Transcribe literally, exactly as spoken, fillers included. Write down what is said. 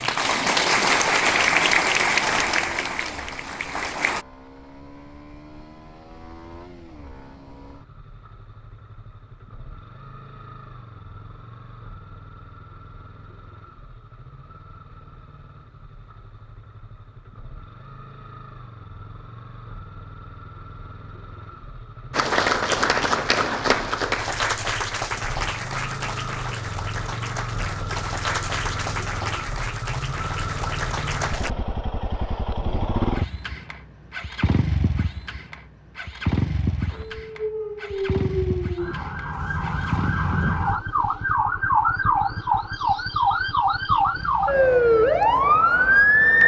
(no speech)